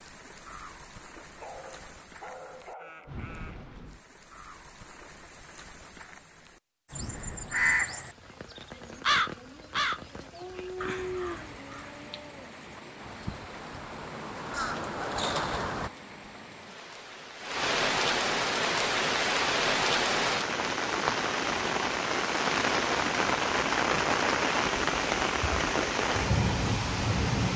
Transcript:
(no speech)